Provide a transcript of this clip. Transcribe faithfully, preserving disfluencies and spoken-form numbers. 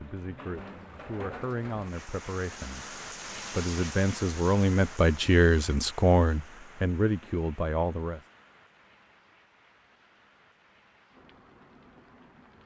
busy group, who were hurrying on their preparations, but his advances were only met by jeers and scorn, and ridiculed by all the rest.